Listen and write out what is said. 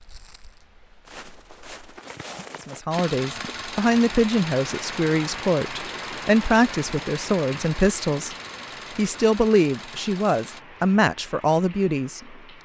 Christmas holidays behind the pigeon house at Squery's Court and practiced with their swords and pistols. He still believed she was a match for all the beauties.